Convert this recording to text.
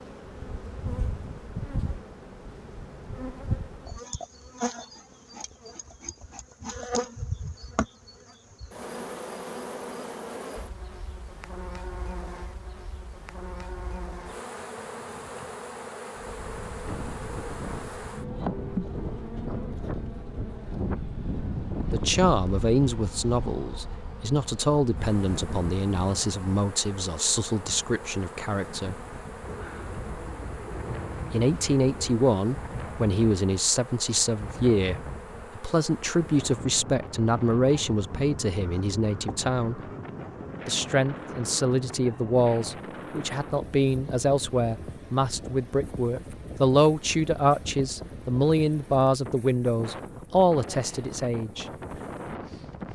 The charm of Ainsworth's novels is not at all dependent upon the analysis of motives or subtle description of character. In 1881, when he was in his 77th year, a pleasant tribute of respect and admiration was paid to him in his native town. The strength and solidity of the walls, which had not been, as elsewhere, masked with brickwork, the low Tudor arches, the mullioned bars of the windows, all attested its age.